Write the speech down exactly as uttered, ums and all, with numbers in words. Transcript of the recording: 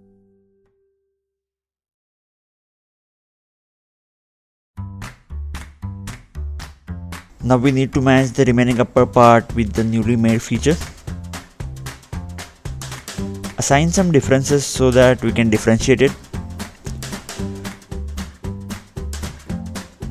Now we need to match the remaining upper part with the newly made feature. Assign some differences so that we can differentiate it.